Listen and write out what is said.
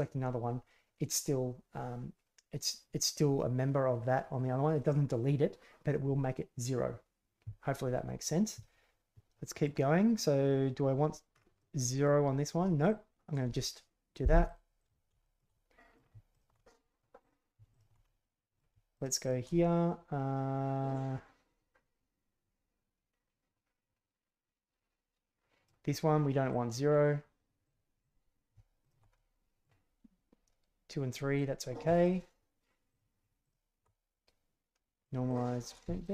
select another one, it's still a member of that on the other one. It doesn't delete it, but it will make it 0. Hopefully that makes sense. Let's keep going. So do I want 0 on this one? Nope. I'm going to just do that. Let's go here. This one we don't want 0. 2 and 3, that's okay. Normalize.